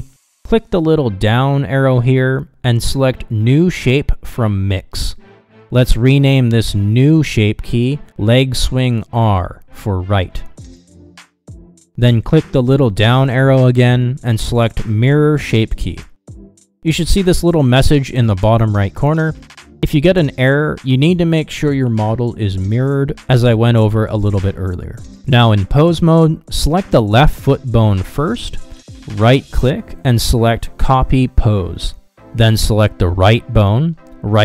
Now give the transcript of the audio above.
Click the little down arrow here and select New Shape from Mix. Let's rename this new shape key Leg Swing R for right. Then click the little down arrow again and select Mirror Shape Key. You should see this little message in the bottom right corner. If you get an error, you need to make sure your model is mirrored, as I went over a little bit earlier. Now in pose mode, select the left foot bone first, right click and select Copy Pose. Then select the right bone,